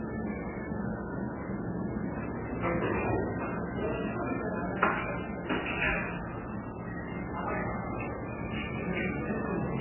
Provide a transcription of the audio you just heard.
(no speech)